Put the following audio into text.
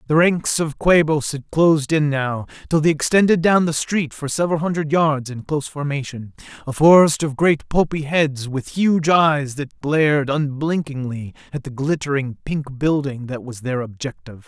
The ranks of Quabos had closed in now, till they extended down the street for several hundred yards in close formation, a forest of great pulpy heads with huge eyes that glared unblinkingly at the glittering pink building that was their objective.